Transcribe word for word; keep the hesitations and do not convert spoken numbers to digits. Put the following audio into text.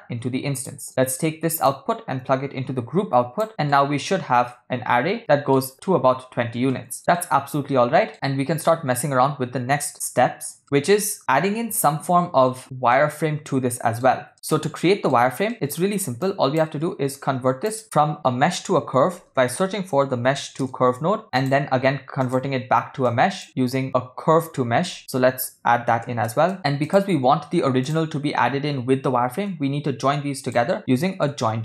into the instance. Let's take this output and plug it into the group output, and now we should have an array that goes to about twenty units. That's absolutely all right, and we can start messing around with the next steps, which is adding in some form of wireframe to this as well. So to create the wireframe, it's really simple. All we have to do is convert this from a mesh to a curve by searching for the mesh to curve node, and then again converting it back to a mesh using a curve to mesh. So let's add that in as well. And because we want the original to be added in with the wireframe, we need to join these together using a join